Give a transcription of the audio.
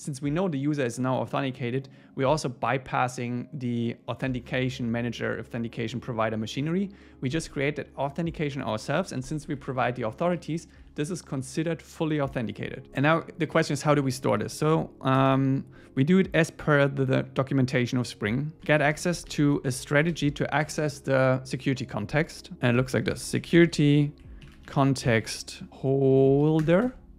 since we know the user is now authenticated, we're also bypassing the authentication manager, authentication provider machinery. We just create that authentication ourselves, and since we provide the authorities, this is considered fully authenticated. And now the question is, how do we store this? So we do it as per the documentation of Spring. Get access to a strategy to access the security context. And it looks like this: security context holder.